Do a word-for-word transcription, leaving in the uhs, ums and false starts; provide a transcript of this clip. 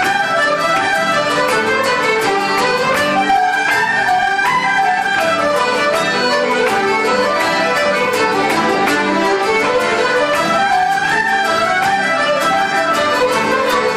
(no speech)